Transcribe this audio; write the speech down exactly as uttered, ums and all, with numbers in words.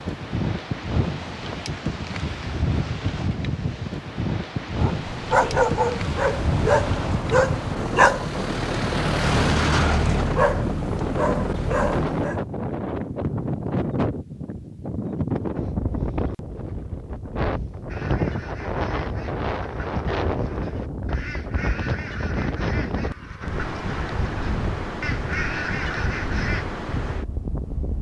(no speech)